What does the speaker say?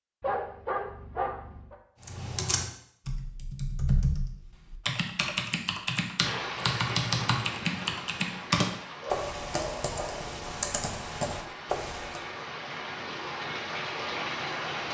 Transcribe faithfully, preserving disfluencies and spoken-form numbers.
(no speech)